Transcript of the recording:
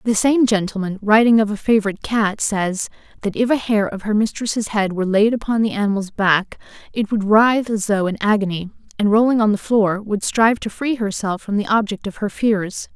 The same gentleman, writing of a favorite cat, says that if a hair of her mistress's head were laid upon the animal's back, it would writhe as though in agony, and rolling on the floor, would strive to free herself from the object of her fears.